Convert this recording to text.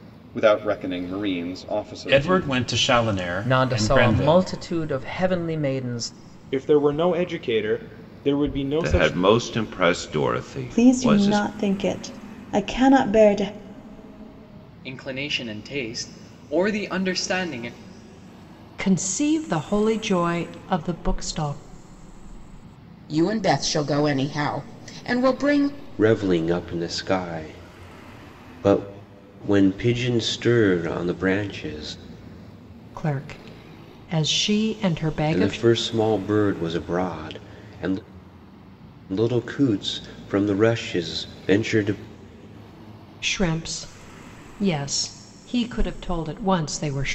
without reckoning marines, officers. Edward went to Challoner. Nanda saw a multitude of heavenly maidens. If there were no educator, there would be no such... That had most impressed Dorothy. Please do not think it. I cannot bear to... inclination and taste, or the understanding and... conceive the holy joy of the bookstall. You and Beth shall go anyhow, and will bring... reveling up in the sky. But when pigeons stirred on the branches... Clerk, as she and her bag and of... the first small bird was abroad, and little coots from the rushes ventured to... Shrimps. Yes, he could have told at once they were